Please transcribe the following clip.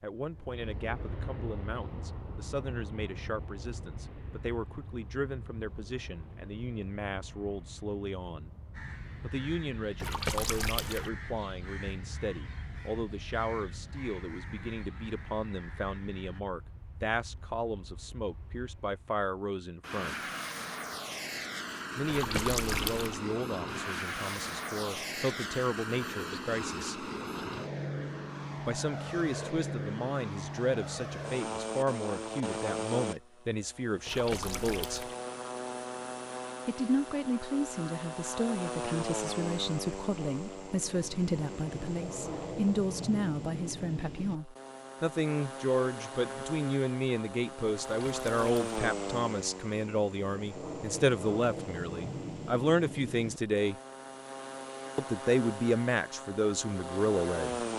At one point in a gap of the Cumberland Mountains, the Southerners made a sharp resistance, but they were quickly driven from their position, and the Union mass rolled slowly on. But the Union regiments, although not yet replying, remained steady, although the shower of steel that was beginning to beat upon them found many a mark. Vast columns of smoke pierced by fire rose in front. Many of the young as well as the old officers in Thomas's corps felt the terrible nature of the crisis. By some curious twist of the mind, his dread of such a fate was far more acute at that moment than his fear of shells and bullets. It did not greatly please him to have the story of the Countess's relations with Quadling, as first hinted at by the police, endorsed now by his friend Papillon. Nothing, George, but between you and me and the gatepost, I wish that our old Pap Thomas commanded all the army, instead of the left merely. I've learned a few things today. I hope that they would be a match for those whom the guerrilla led.